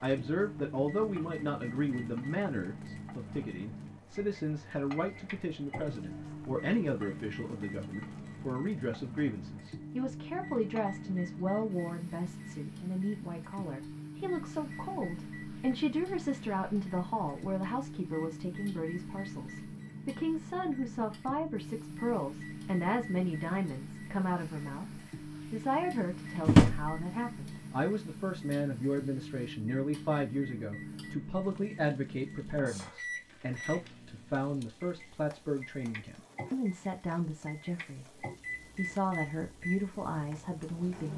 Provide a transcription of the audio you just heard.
I observed that although we might not agree with the manners of picketing, citizens had a right to petition the President, or any other official of the government, for a redress of grievances. He was carefully dressed in his well-worn vest suit and a neat white collar. He looked so cold. And she drew her sister out into the hall, where the housekeeper was taking Bertie's parcels. The king's son, who saw 5 or 6 pearls, and as many diamonds, come out of her mouth, desired her to tell him how that happened. I was the first man of your administration nearly 5 years ago to publicly advocate preparedness, and helped to found the first Plattsburgh training camp. Helen sat down beside Geoffrey. He saw that her beautiful eyes had been weeping